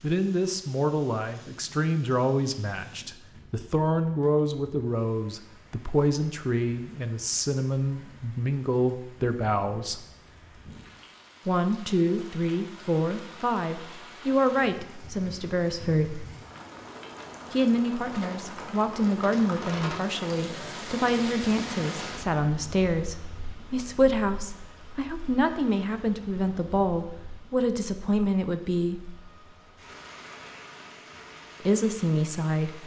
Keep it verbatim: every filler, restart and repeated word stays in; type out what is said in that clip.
But in this mortal life, extremes are always matched. The thorn grows with the rose, the poison tree and the cinnamon mingle their boughs. One, two, three, four, five. You are right, said Mister Beresford. He had many partners, walked in the garden with them impartially, divided their dances, sat on the stairs. Miss Woodhouse, I hope nothing may happen to prevent the ball. What a disappointment it would be. Isla Simi sighed.